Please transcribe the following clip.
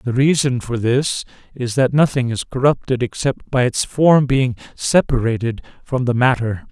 The reason for this is that nothing is corrupted except by its form being separated from the matter.